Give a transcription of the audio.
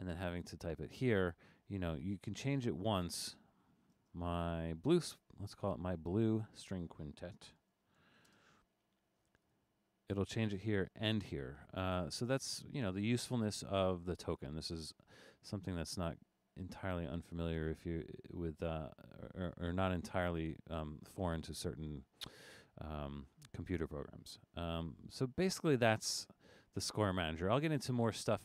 and then having to type it here, you know, you can change it once. Let's call it my blue string quintet. It'll change it here and here. So that's, you know, the usefulness of the token. This is something that's not entirely unfamiliar if you or not entirely foreign to certain computer programs. So basically that's the Score Manager. I'll get into more stuff